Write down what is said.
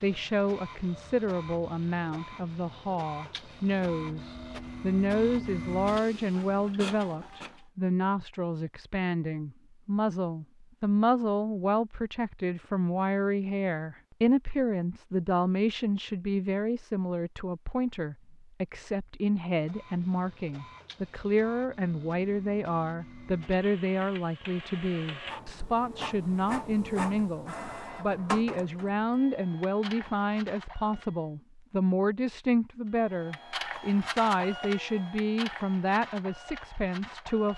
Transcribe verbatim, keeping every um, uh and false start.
They show a considerable amount of the haw. Nose. The nose is large and well developed, the nostrils expanding. Muzzle. The muzzle well protected from wiry hair. In appearance, the Dalmatian should be very similar to a pointer, except in head and marking. The clearer and whiter they are, the better they are likely to be. Spots should not intermingle, but be as round and well defined as possible. The more distinct the better. In size they should be from that of a sixpence to a